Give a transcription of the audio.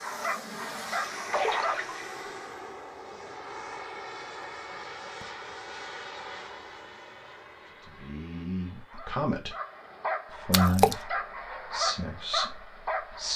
The comet. 5, 6,